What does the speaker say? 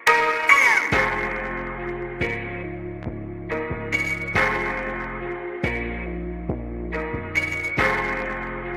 (no speech)